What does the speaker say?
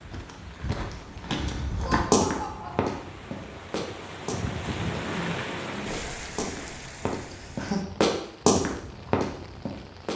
(no speech)